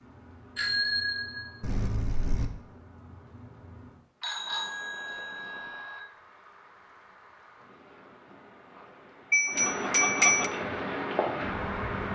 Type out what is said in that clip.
(no speech)